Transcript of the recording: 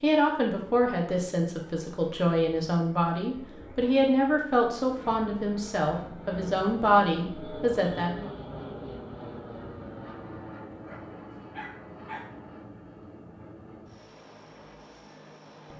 He had often before had this sense of physical joy in his own body, but he had never felt so fond of himself, of his own body, as at that moment.